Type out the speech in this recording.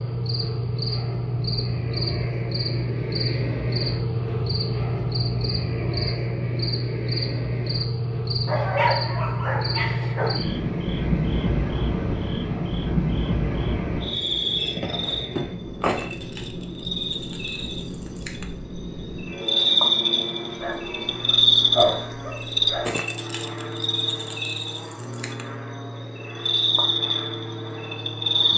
(no speech)